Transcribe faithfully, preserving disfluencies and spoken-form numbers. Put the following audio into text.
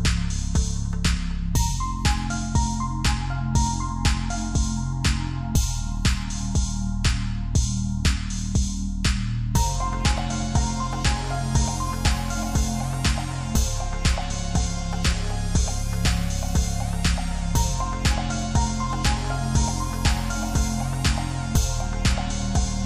(no speech)